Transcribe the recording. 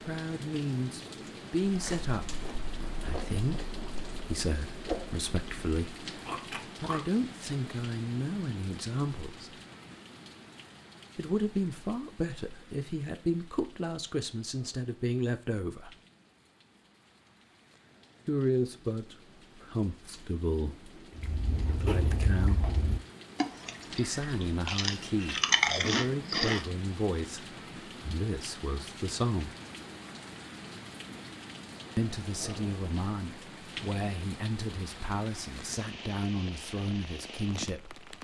Crowd means being set up, I think, he said, respectfully. But I don't think I know any examples. It would have been far better if he had been cooked last Christmas instead of being left over. Curious but comfortable, replied the cow. She sang in a high key, with a very quavering voice, and this was the song. Into the city of Oman, where he entered his palace and sat down on the throne of his kingship.